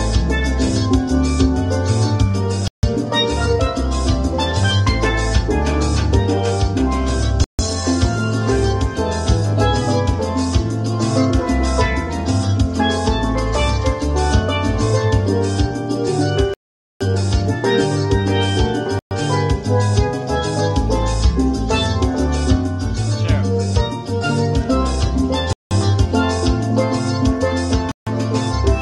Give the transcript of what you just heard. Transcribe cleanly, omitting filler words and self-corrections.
(no speech)